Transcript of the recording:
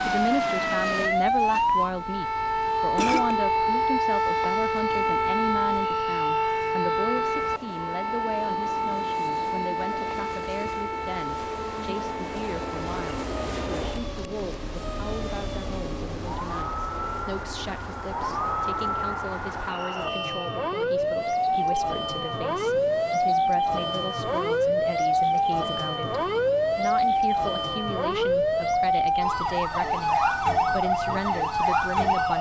But the minister's family never lacked wild meat, for Onawandah proved himself a better hunter than any man in the town, and the boy of 16 led the way on his snowshoes when they went to track a bear to its den, chase the deer for miles, or shoot the wolves that howled about their homes in the winter nights. Noakes shut his lips, taking counsel of his powers of control before he spoke. He whispered to the face, and his breath made little swirls and eddies in the haze about it. Not in fearful accumulation of credit against a day of reckoning, but in surrender to the brimming abundance